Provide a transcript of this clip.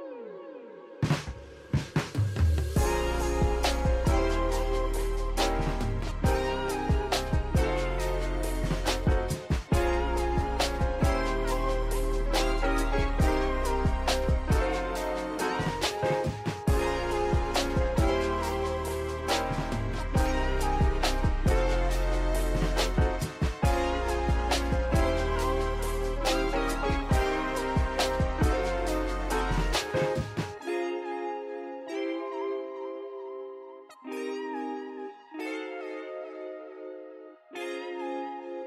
(no speech)